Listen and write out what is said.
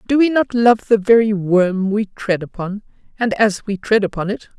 Do we not love the very worm we tread upon, and as we tread upon it,